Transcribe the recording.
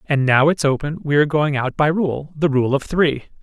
And now it's open, we're going out by rule, the rule of 3.